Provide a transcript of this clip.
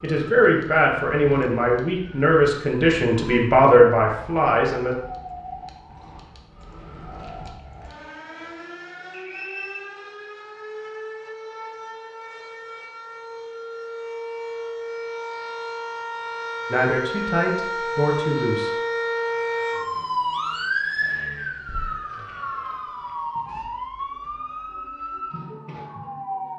It is very bad for anyone in my weak, nervous condition to be bothered by flies and the... Neither too tight nor too loose.